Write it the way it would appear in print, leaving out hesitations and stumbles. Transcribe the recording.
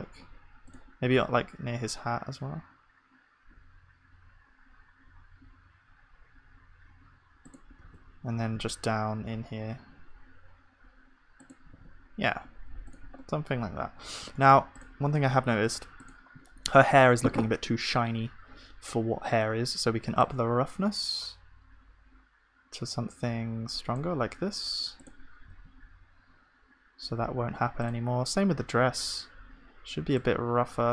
Maybe like near his hat as well. And then just down in here. Yeah, something like that. Now, one thing I have noticed, her hair is looking a bit too shiny for what hair is, so we can up the roughness to something stronger like this. So that won't happen anymore. Same with the dress. Should be a bit rougher.